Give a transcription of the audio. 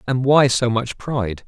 And why so much pride?